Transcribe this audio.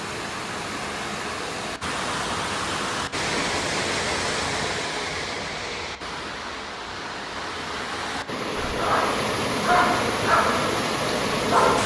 (no speech)